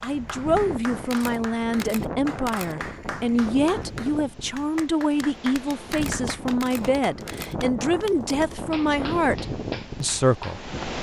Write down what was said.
I drove you from my land and empire, and yet you have charmed away the evil faces from my bed and driven death from my heart. Circle.